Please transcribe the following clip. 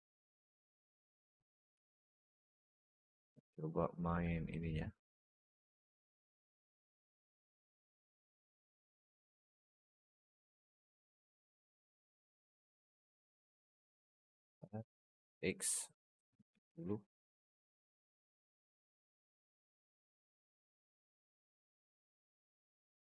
Coba main ininya. X dulu.